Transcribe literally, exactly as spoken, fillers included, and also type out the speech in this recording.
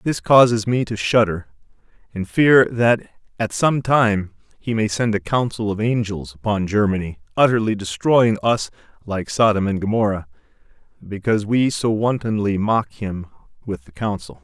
This causes me to shudder, and fear that at some time he may send a council of angels upon Germany, utterly destroying us like Sodom and Gomorrah, because we so wantonly mock him with the council.